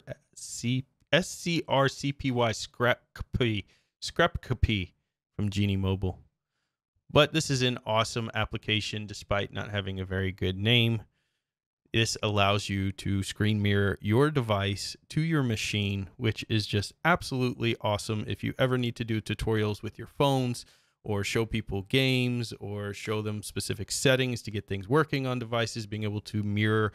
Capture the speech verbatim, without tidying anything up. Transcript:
C S C R C P Y Scrapcopy Scrapcopy from Genie Mobile. But this is an awesome application despite not having a very good name. This allows you to screen mirror your device to your machine, which is just absolutely awesome. If you ever need to do tutorials with your phones or show people games or show them specific settings to get things working on devices, being able to mirror